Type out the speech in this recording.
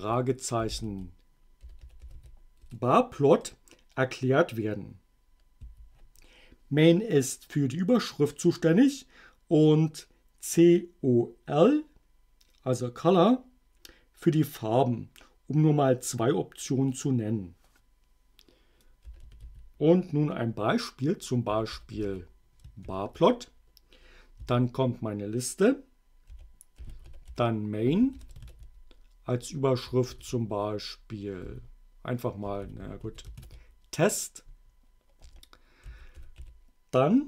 Fragezeichen Barplot erklärt werden. Main ist für die Überschrift zuständig und COL, also Color, für die Farben, um nur mal 2 Optionen zu nennen. Und nun ein Beispiel, zum Beispiel Barplot. Dann kommt meine Liste, dann Main, als Überschrift zum Beispiel einfach mal, na gut, Test. Dann